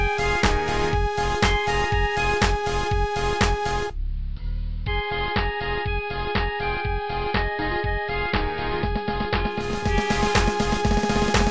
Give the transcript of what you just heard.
(no speech)